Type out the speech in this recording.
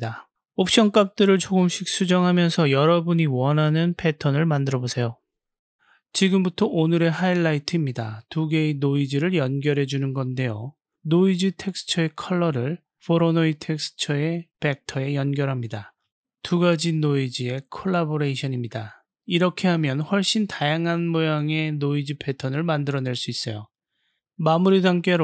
옵션 값들을 조금씩 수정하면서 여러분이 원하는 패턴을 만들어 보세요. 지금부터 오늘의 하이라이트입니다. 두 개의 노이즈를 연결해 주는 건데요. 노이즈 텍스처의 컬러를 포로노이 텍스처의 벡터에 연결합니다. 두 가지 노이즈의 콜라보레이션입니다. 이렇게 하면 훨씬 다양한 모양의 노이즈 패턴을 만들어낼 수 있어요. 마무리 단계로